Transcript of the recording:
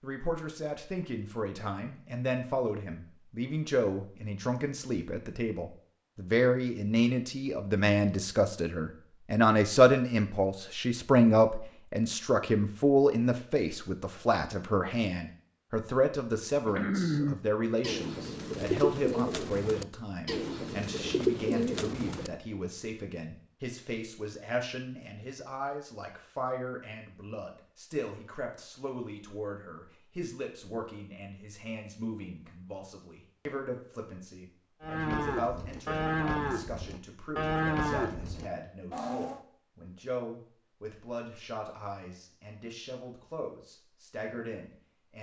The reporter sat thinking for a time, and then followed him, leaving Joe in a drunken sleep at the table. The very inanity of the man disgusted her, and on a sudden impulse she sprang up and struck him full in the face with the flat of her hand. Her threat of the severance of their relations had held him up for a little time, and she began to believe that he was safe again. His face was ashen, and his eyes like fire and blood. Still he crept slowly toward her, his lips working and his hands moving convulsively. He wavered of flippancy, and he was about entering upon a discussion to prove that sadness had no soul, when Joe, with bloodshot eyes and disheveled clothes, staggered in,